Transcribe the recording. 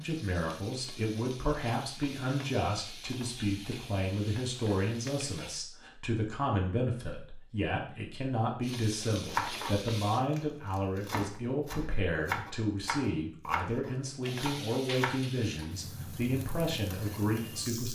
of miracles, it would perhaps be unjust to dispute the claim of the historian Zosimus to the common benefit. Yet it cannot be dissembled that the mind of Alaric was ill prepared to receive, either in sleeping or waking visions, the impression of Greek superstition.